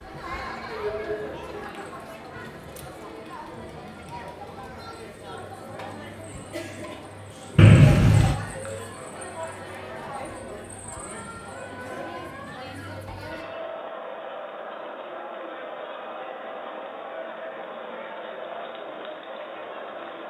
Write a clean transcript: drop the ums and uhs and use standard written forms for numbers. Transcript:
(no speech)